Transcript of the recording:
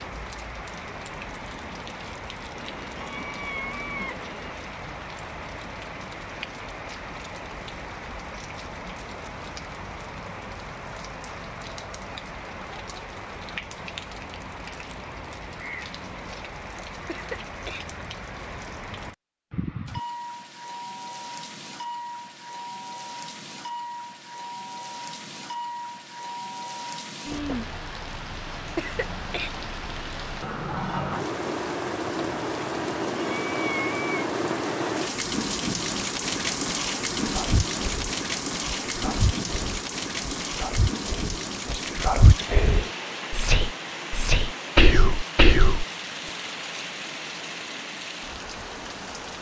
(no speech)